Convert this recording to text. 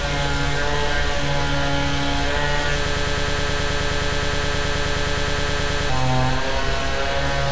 (no speech)